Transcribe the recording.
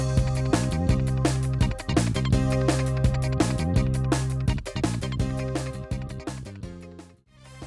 (no speech)